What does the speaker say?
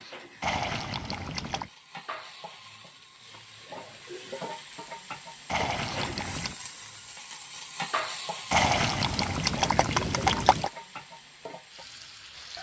(no speech)